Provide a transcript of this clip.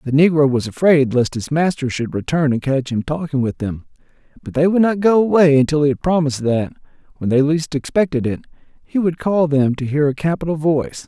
The Negro was afraid lest his master should return and catch him talking with them. But they would not go away until he had promised that, when they least expected it, he would call them to hear a capital voice.